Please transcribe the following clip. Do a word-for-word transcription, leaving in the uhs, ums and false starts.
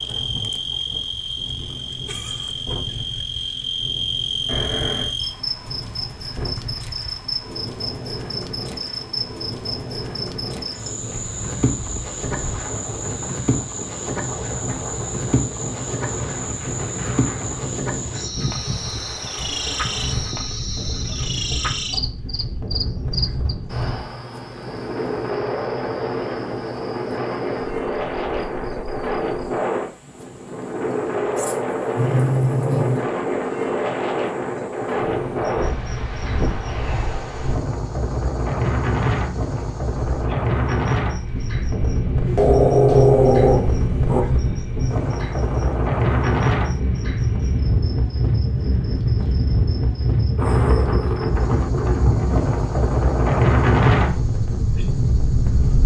(no speech)